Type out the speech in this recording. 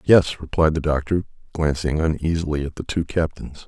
"Yes," replied the doctor, glancing uneasily at the two captains.